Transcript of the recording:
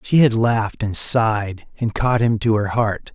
She had laughed and sighed and caught him to her heart.